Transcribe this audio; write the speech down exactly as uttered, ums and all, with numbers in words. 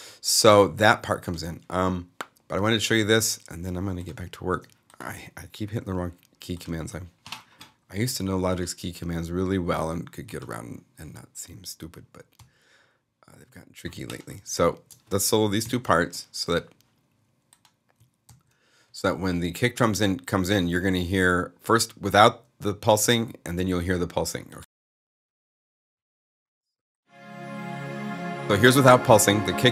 So that part comes in. Um, but I wanted to show you this, and then I'm going to get back to work. I, I keep hitting the wrong key commands. I'm, I used to know Logic's key commands really well and could get around and not seem stupid, but uh, they've gotten tricky lately. So let's solo these two parts so that so that when the kick drums in comes in, you're going to hear first without the pulsing, and then you'll hear the pulsing. So here's without pulsing. The kick